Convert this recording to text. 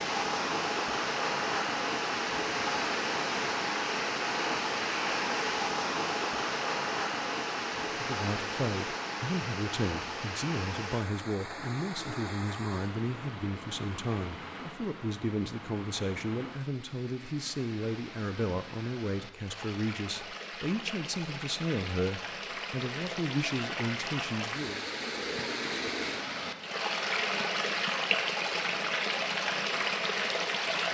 The lad followed, and had returned, exhilarated by his walk, and more settled in his mind than he had been for some time. Philip was given to the conversation when Adam told of his seeing Lady Arabella on her way to Castra Regis. They each had something to say of her, and of what her wishes or intentions were.